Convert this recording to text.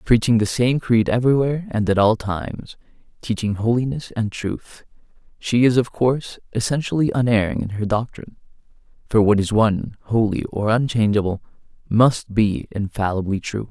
preaching the same creed everywhere and at all times, teaching holiness and truth. She is, of course, essentially unerring in her doctrine. For what is one, holy or unchangeable, must be infallibly true.